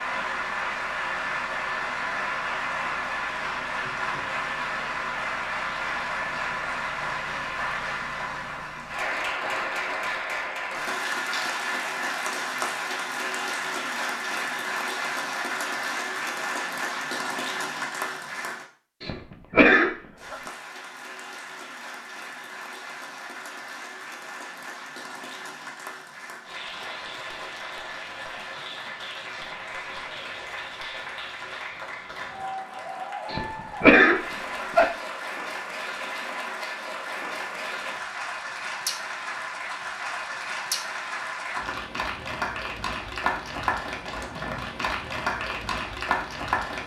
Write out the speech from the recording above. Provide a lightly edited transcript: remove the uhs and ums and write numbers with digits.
(no speech)